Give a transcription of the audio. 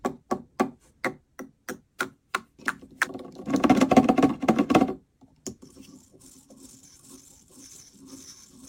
(no speech)